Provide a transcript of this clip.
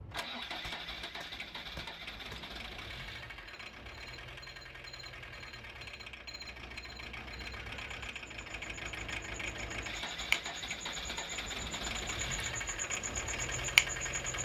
(no speech)